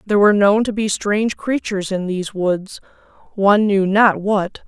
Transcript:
There were known to be strange creatures in these woods, one knew not what,